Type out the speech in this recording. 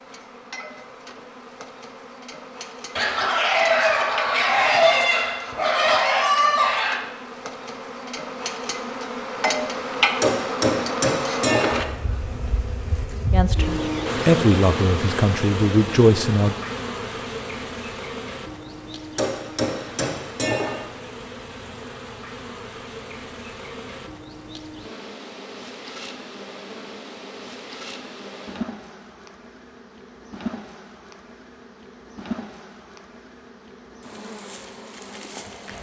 Every lover of his country will rejoice in our...